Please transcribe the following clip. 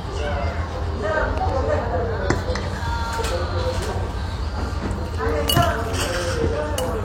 (no speech)